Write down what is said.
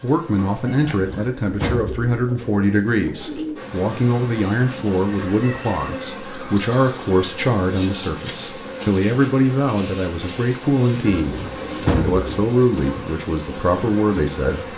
Workmen often enter it at a temperature of 340 degrees, walking over the iron floor with wooden clogs, which are of course charred on the surface. Nearly everybody vowed that I was a great fool indeed, and neglect so rudely, which was the proper word they said,